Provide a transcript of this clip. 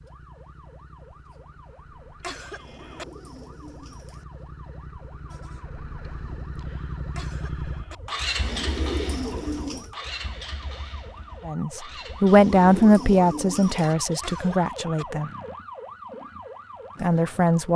Who went down from the piazzas and terraces to congratulate them. And their friends